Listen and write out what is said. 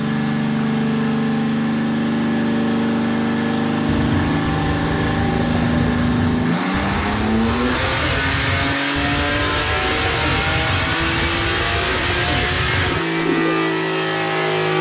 (no speech)